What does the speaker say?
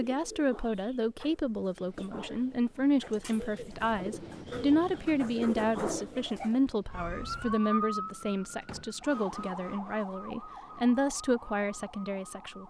The gastropoda, though capable of locomotion and furnished with imperfect eyes, do not appear to be endowed with sufficient mental powers for the members of the same sex to struggle together in rivalry, and thus to acquire secondary sexual